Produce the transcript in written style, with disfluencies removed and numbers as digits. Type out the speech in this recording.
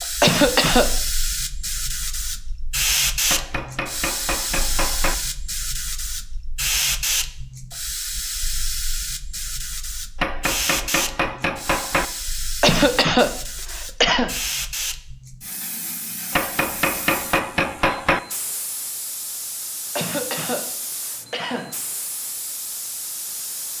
(no speech)